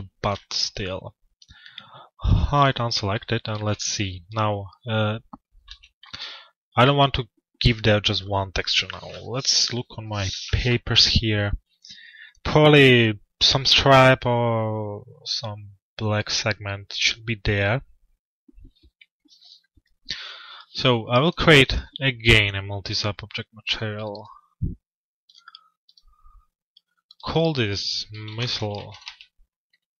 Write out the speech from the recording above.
but still. Hide unselected, and let's see. Now, I don't want to give there just one texture now. Let's look on my papers here. Probably some stripe or some black segment should be there. So I will create again a multi-sub object material. Call this missile